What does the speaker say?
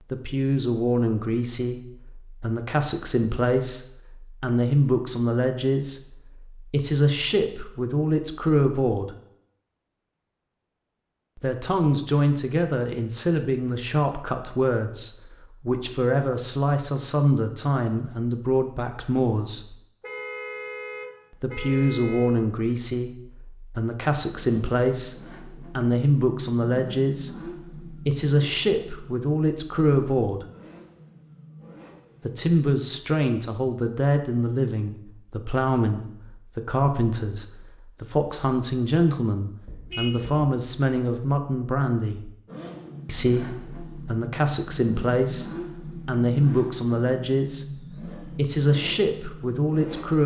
The pews are worn and greasy, and the cassocks in place, and the hymn books on the ledges. It is a ship with all its crew aboard. Their tongues join together in syllabing the sharp-cut words, which forever slice asunder time and the broad-backed moors. The pews are worn and greasy, and the cassocks in place, and the hymn books on the ledges. It is a ship with all its crew aboard. The timbers strain to hold the dead and the living, the ploughmen, the carpenters, the fox-hunting gentlemen, and the farmers smelling of mutton brandy. See, and the cassocks in place, and the hymn books on the ledges. It is a ship with all its crew